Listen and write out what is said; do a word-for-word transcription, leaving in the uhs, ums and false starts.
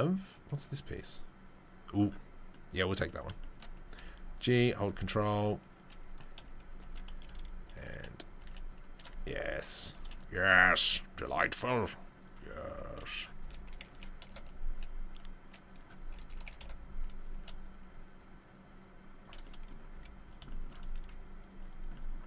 What's this piece? Ooh. Yeah, we'll take that one. G, hold control. And yes. Yes. Delightful. Yes.